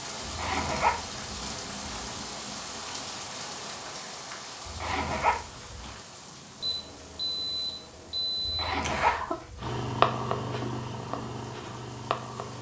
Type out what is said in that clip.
(no speech)